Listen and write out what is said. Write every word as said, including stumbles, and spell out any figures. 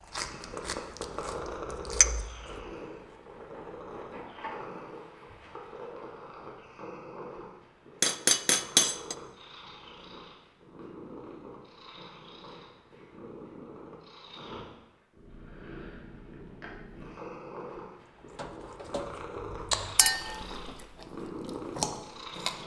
(no speech)